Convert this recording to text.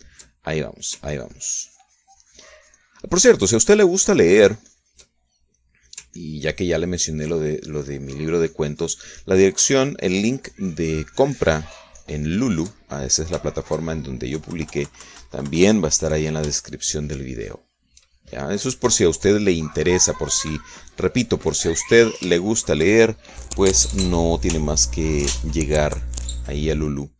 Ahí vamos, ahí vamos. Por cierto, si a usted le gusta leer, y ya que ya le mencioné lo de mi libro de cuentos, la dirección, el link de compra en Lulu, esa es la plataforma en donde yo publiqué, también va a estar ahí en la descripción del video. ¿Ya? Eso es por si a usted le interesa, por si a usted le gusta leer, pues no tiene más que llegar ahí a Lulu